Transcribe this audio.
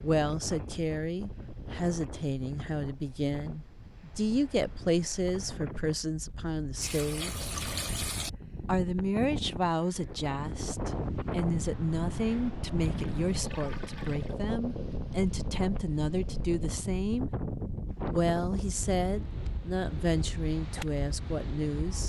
"Well," said Carrie, hesitating how to begin, "do you get places for persons upon the stage?" Are the marriage vows a jest? And is it nothing to make it your sport to break them, and to tempt another to do the same? "Well," he said, not venturing to ask what news.